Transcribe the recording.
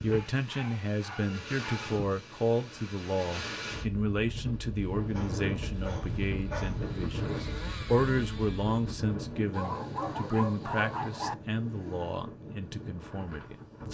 Your attention has been heretofore called to the law in relation to the organization of brigades and divisions. Orders were long since given to bring the practice and the law into conformity.